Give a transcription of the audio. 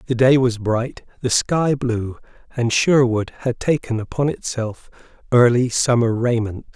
The day was bright, the sky blue, and Sherwood had taken upon itself early summer raiment.